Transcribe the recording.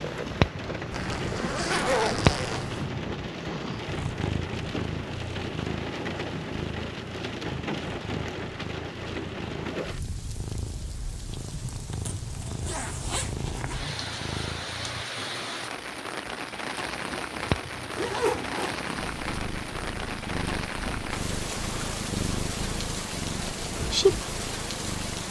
Sheep.